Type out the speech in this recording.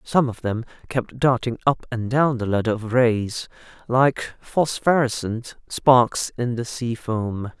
Some of them kept darting up and down the ladder of rays, like phosphorescent sparks in the sea foam.